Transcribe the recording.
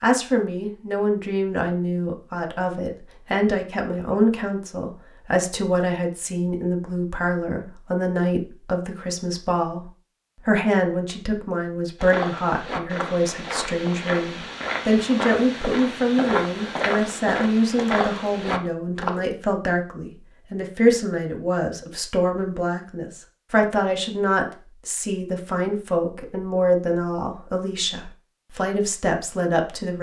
As for me, no one dreamed I knew aught of it, and I kept my own counsel as to what I had seen in the blue parlour on the night of the Christmas ball. Her hand, when she took mine, was burning hot, and her voice had a strange ring. Then she gently put me from the room, and I sat musing by the hall window until night fell darkly, and a fearsome night it was, of storm and blackness, for I thought I should not see the fine folk, and more than all, Alicia. Flight of steps led up to the